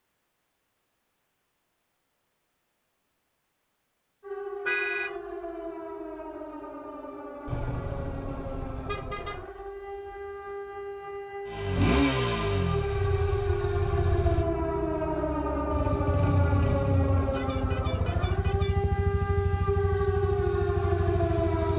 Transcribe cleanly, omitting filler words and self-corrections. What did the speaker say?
(no speech)